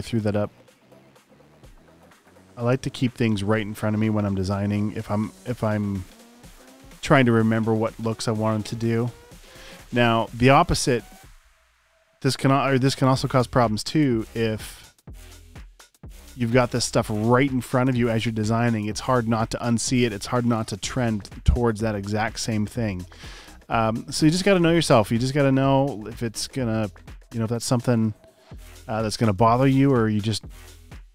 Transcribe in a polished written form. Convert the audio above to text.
threw that up. I like to keep things right in front of me when I'm designing. If I'm trying to remember what looks I wanted to do. Now, the opposite, this can also cause problems too. If you've got this stuff right in front of you as you're designing, it's hard not to unsee it. It's hard not to trend towards that exact same thing. So you just got to know yourself. You just got to know if it's gonna, if that's something that's gonna bother you, or you just